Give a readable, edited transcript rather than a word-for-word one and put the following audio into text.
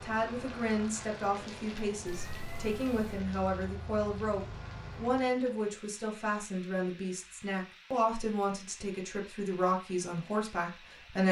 Tad, with a grin, stepped off a few paces, taking with him, however, the coil of rope, one end of which was still fastened around the beast's neck. He often wanted to take a trip through the Rockies on horseback,